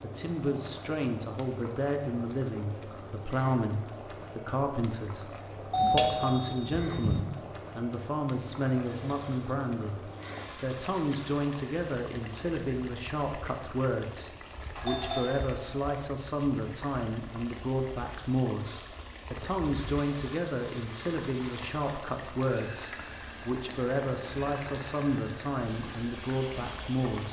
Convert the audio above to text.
The timbers strain to hold the dead and the living, the ploughmen, the carpenters, fox-hunting gentlemen, and the farmers smelling of mutton brandy. Their tongues join together in syllabing the sharp-cut words, which forever slice asunder time on the broad-backed moors. Their tongues join together in syllabing the sharp-cut words, which forever slice asunder time on the broad-backed moors.